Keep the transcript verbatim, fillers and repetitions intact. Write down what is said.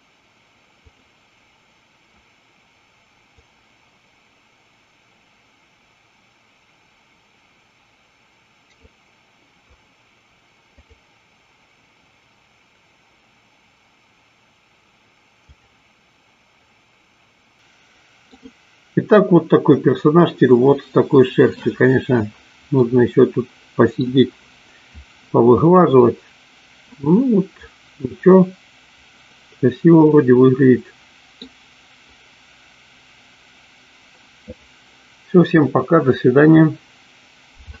Итак, вот такой персонаж, тервот с такой шерстью. Конечно, нужно еще тут посидеть, повыглаживать. Ну вот, ничего, красиво вроде выглядит. Все, всем пока, до свидания.